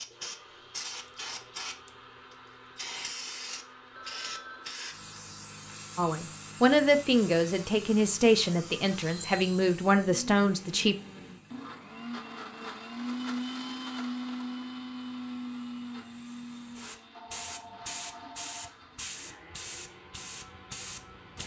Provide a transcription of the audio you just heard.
Following. One of the Thingos had taken his station at the entrance, having moved one of the stones the chief.